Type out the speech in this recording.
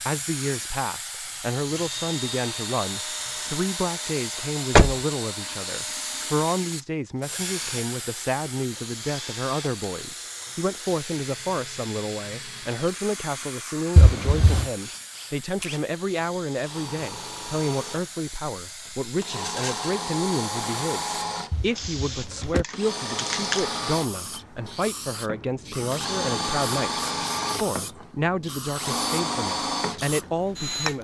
As the years passed, and her little son began to run, 3 black days came within a little of each other, for on these days messengers came with the sad news of the death of her other boys. He went forth into the forest some little way, and heard from the castle the singing of a joyful hymn. They tempted him every hour and every day, telling him what earthly power, what riches, and what great dominions would be his, if he would but swear fealty to the chief witch Domna, and fight for her against King Arthur and his proud knights. For now did the darkness fade from it, and it all became